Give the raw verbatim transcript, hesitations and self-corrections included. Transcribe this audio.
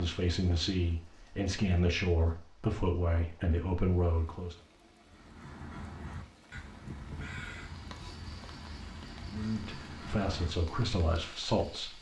is facing the sea and scan the shore, the footway, and the open road close. Facets of crystallized salts